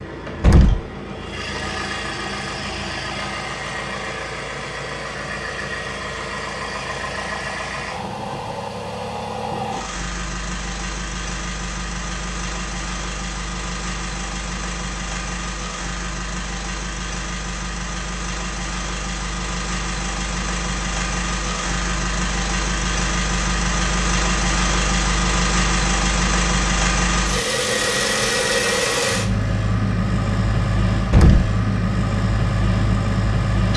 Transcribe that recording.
(no speech)